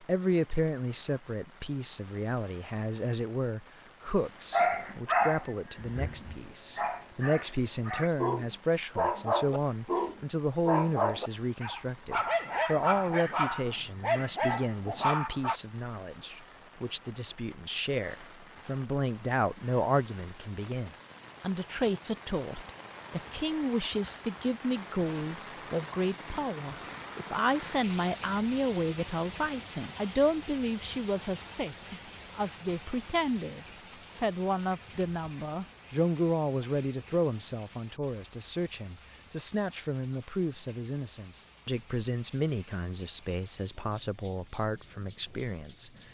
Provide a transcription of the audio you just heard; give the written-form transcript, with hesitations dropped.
Every apparently separate piece of reality has, as it were, hooks which grapple it to the next piece. The next piece, in turn, has fresh hooks, and so on, until the whole universe is reconstructed. For all refutation must begin with some piece of knowledge which the disputants share. From blank doubt no argument can begin. And the traitor taught, "The king wishes to give me gold of great power if I send my army away without fighting." "I don't believe she was as sick as they pretended," said one of the number. Joam Garral was ready to throw himself on Torres, to search him, to snatch from him the proofs of his innocence. Logic presents many kinds of space as possible apart from experience.